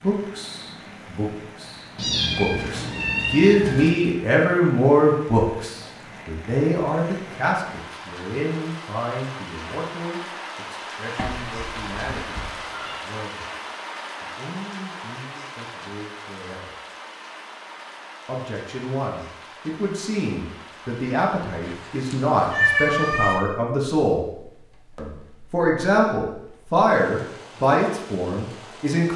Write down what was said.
Books, books, books. Give me ever more books, for they are the caskets wherein we find the immortal expression of humanity. Objection 1. It would seem that the appetite is not a special power of the soul. For example, fire, by its form, is inclined